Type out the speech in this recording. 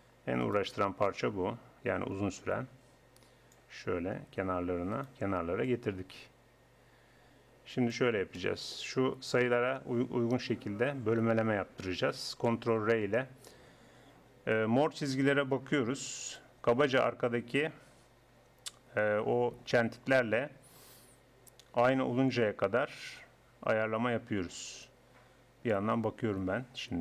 En uğraştıran parça bu. Yani uzun süren. Şöyle kenarlara getirdik. Şimdi şöyle yapacağız. Şu sayılara uygun şekilde bölmeleme yaptıracağız. Ctrl R ile mor çizgilere bakıyoruz. Kabaca arkadaki o çentiklerle aynı oluncaya kadar ayarlama yapıyoruz. Bir yandan bakıyorum ben şimdi.